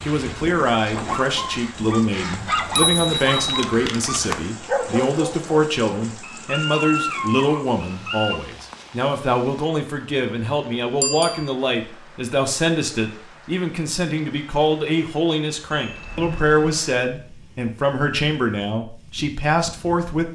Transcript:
He was a clear-eyed, fresh-cheeked little maiden, living on the banks of the great Mississippi, the oldest of 4 children, and mother's little woman always. Now if thou wilt only forgive and help me, I will walk in the light as thou sendest it, even consenting to be called a holiness crank. A little prayer was said, and from her chamber now she passed forth with